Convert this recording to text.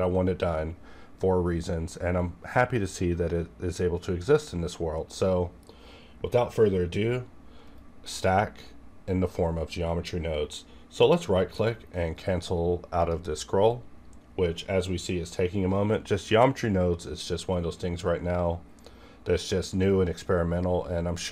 I want it done for reasons, and I'm happy to see that it is able to exist in this world. So without further ado, stack in the form of geometry nodes. So let's right click and cancel out of this scroll, which as we see is taking a moment. Just geometry nodes is just one of those things right now that's just new and experimental, and I'm sure